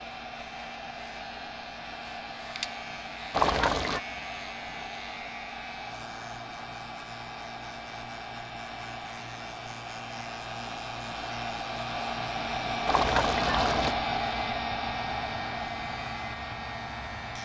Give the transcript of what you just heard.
(no speech)